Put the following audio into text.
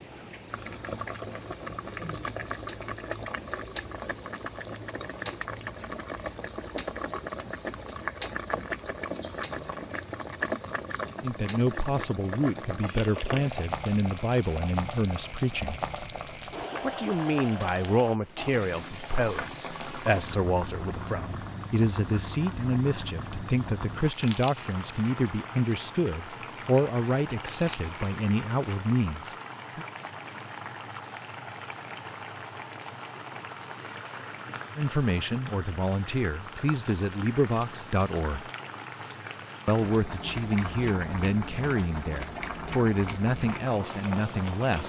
I think that no possible root could be better planted than in the Bible and in earnest preaching. What do you mean by raw material for poems? Asked Sir Walter with a frown. It is a deceit and a mischief to think that the Christian doctrines can either be understood or are right accepted by any outward means. For information or to volunteer, please visit LibriVox.org. Well worth achieving here and then carrying there, for it is nothing else and nothing less